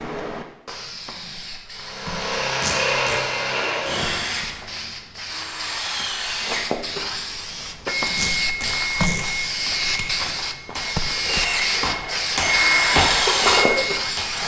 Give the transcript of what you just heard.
(no speech)